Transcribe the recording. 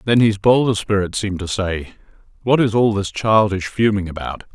Then his bolder spirit seemed to say, "What is all this childish fuming about?